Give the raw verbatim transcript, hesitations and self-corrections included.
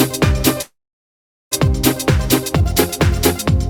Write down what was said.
(no speech)